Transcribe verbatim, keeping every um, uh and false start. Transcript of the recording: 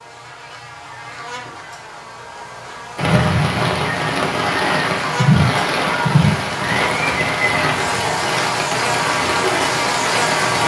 (no speech)